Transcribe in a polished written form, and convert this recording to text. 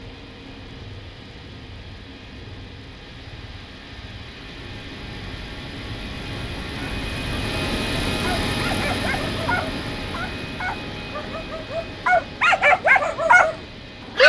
(no speech)